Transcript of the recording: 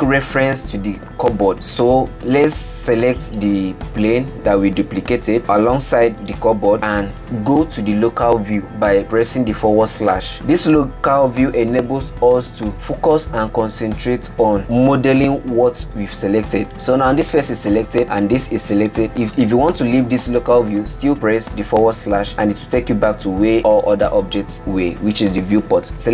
reference to the cupboard. So let's select the plane that we duplicated alongside the cupboard and go to the local view by pressing the /. This local view enables us to focus and concentrate on modeling what we've selected. So now this first is selected and this is selected. If you want to leave this local view, still press the / and it will take you back to where all other objects were, which is the viewport.